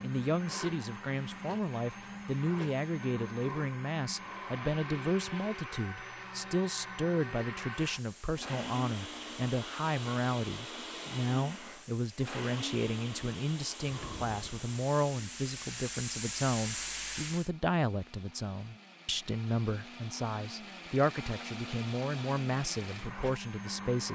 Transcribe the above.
In the young cities of Graham's former life, the newly aggregated laboring mass had been a diverse multitude, still stirred by the tradition of personal honor and a high morality. Now it was differentiating into an indistinct class with a moral and physical difference of its own, even with a dialect of its own. In number and size, the architecture became more and more massive in proportion to the spaces